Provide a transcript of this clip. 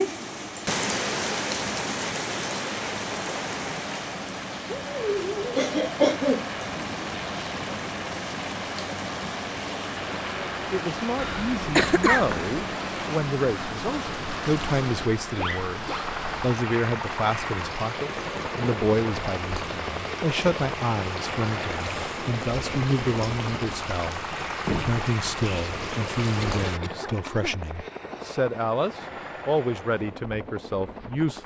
It was not easy to know when the race was over. No time was wasted in words. Elzevir had the flask in his pocket, and the boy was by me. I shut my eyes for an again, and thus we moved along another spell, counting still, and feeling the wind still freshening. Said Alice, always ready to make herself useful